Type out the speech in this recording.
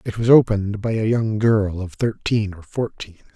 It was opened by a young girl of 13 or 14.